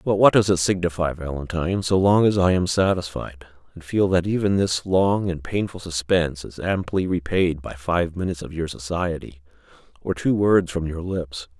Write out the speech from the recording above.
Well, what does it signify, Valentine, so long as I am satisfied, and feel that even this long and painful suspense is amply repaid by 5 minutes of your society, or 2 words from your lips?